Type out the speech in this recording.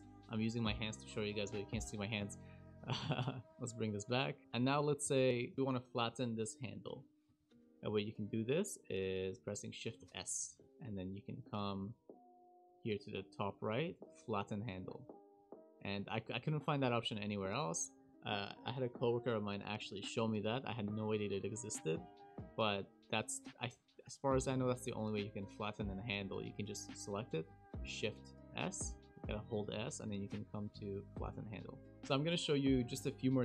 I'm using my hands to show you guys, but you can't see my hands. Let's bring this back. And now let's say we want to flatten this handle. The way you can do this is pressing Shift S, and then you can come here to the top right, flatten handle. And I couldn't find that option anywhere else. I had a coworker of mine actually show me that. I had no idea it existed, but that's, as far as I know, that's the only way you can flatten a handle. You can just select it, Shift S, you gotta hold S, and then you can come to flatten handle. So I'm gonna show you just a few more